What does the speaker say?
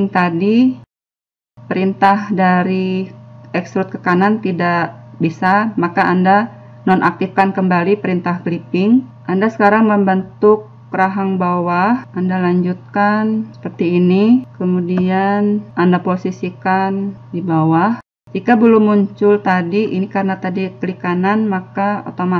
tadi perintah dari extrude ke kanan tidak bisa, maka Anda nonaktifkan kembali perintah clipping. Anda sekarang membentuk rahang bawah, Anda lanjutkan seperti ini, kemudian Anda posisikan di bawah. Jika belum muncul tadi, ini karena tadi klik kanan, maka otomatis